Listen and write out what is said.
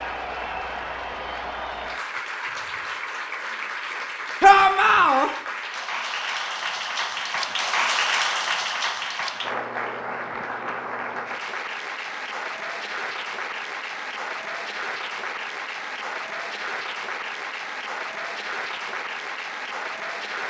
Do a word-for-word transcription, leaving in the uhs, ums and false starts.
Come on!